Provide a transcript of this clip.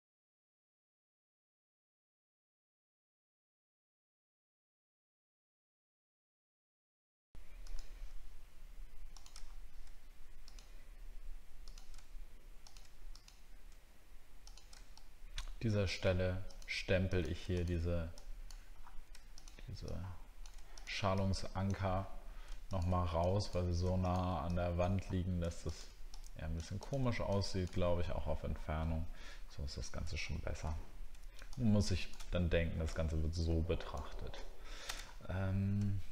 Dieser Stelle stempel ich hier diese Schalungsanker nochmal raus, weil sie so nah an der Wand liegen, dass das ja ein bisschen komisch aussieht, glaube ich, auch auf Entfernung. So ist das Ganze schon besser. Man muss sich dann denken, das Ganze wird so betrachtet.